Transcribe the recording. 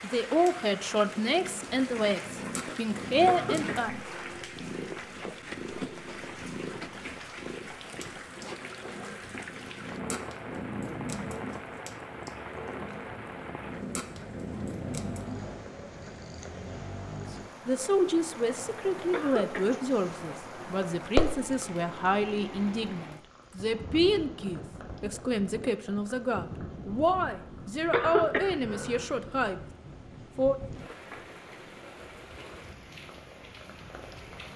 They all had short necks and legs, pink hair and eyes. The soldiers were secretly glad to observe this, but the princesses were highly indignant. "The Pinkies!" exclaimed the captain of the guard. "Why? They're our enemies, ye short-hived.